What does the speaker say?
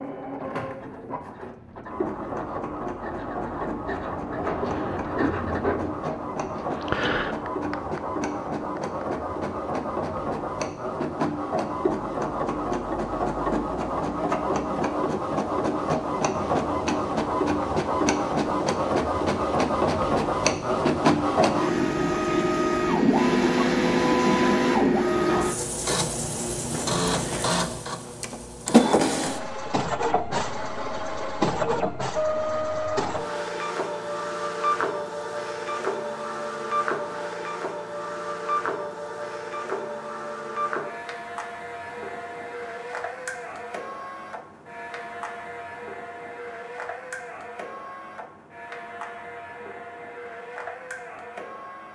(no speech)